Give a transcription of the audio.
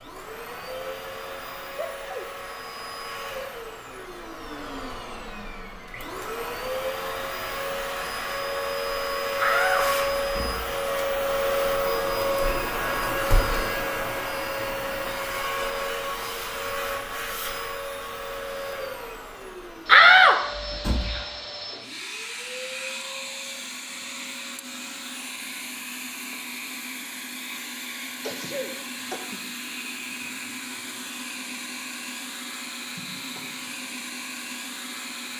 (no speech)